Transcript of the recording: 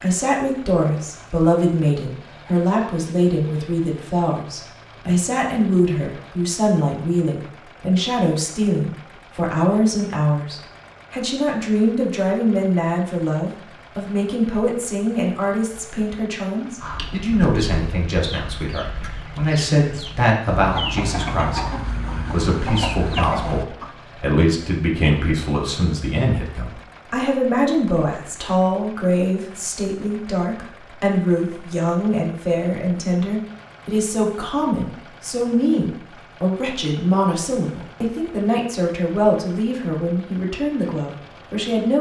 I sat with Doris, beloved maiden, her lap was laden with wreathed flowers. I sat and wooed her, through sunlight wheeling, and shadows stealing, for hours and hours. Had she not dreamed of driving men mad for love, of making poets sing and artists paint her charms? Did you notice anything just now, sweetheart? When I said that about Jesus Christ was a peaceful gospel, at least it became peaceful as soon as the end had come. I have imagined Boaz, tall, grave, stately, dark, and Ruth, young and fair and tender. It is so common, so mean, a wretched monosyllable. I think the knight served her well to leave her when he returned the glove, for she had no